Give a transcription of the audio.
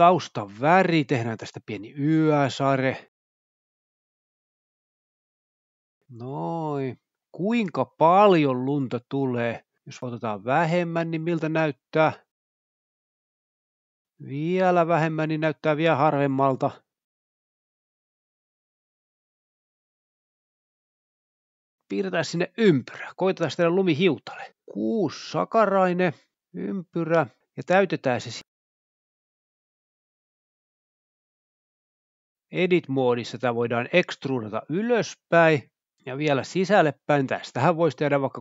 taustan väri, tehdään tästä pieni yösare. Noin. Kuinka paljon lunta tulee? Jos otetaan vähemmän, niin miltä näyttää? Vielä vähemmän, niin näyttää vielä harvemmalta. Piirretään sinne ympyrä. Koitetaan tehdä lumihiutale. 6-sakarainen ympyrä ja täytetään se Edit-moodissa. Tämä voidaan ekstruudata ylöspäin ja vielä sisälle päin. Tästähän voisi tehdä vaikka